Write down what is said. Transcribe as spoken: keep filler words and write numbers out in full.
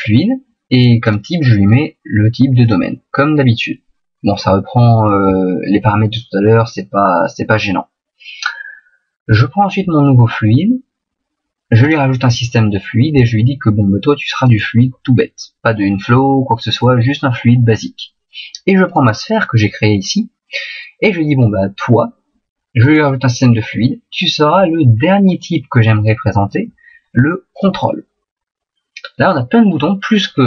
fluide, et comme type, je lui mets le type de domaine, comme d'habitude. Bon, ça reprend euh, les paramètres de tout à l'heure, c'est pas, c'est pas gênant. Je prends ensuite mon nouveau fluide, je lui rajoute un système de fluide et je lui dis que bon, mais toi tu seras du fluide tout bête, pas de inflow ou quoi que ce soit, juste un fluide basique. Et je prends ma sphère que j'ai créée ici, et je lui dis bon bah toi, je lui rajoute un système de fluide, tu seras le dernier type que j'aimerais présenter, le contrôle. Là on a plein de boutons, plus que